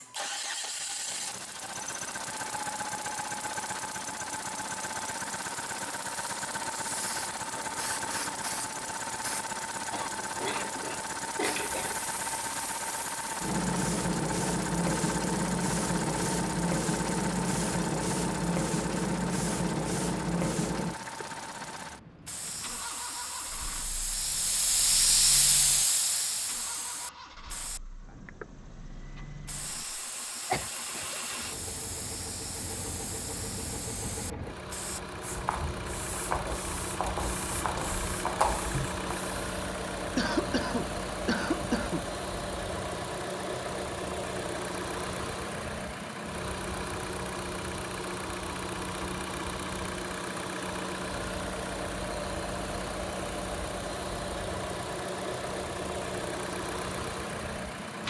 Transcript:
(no speech)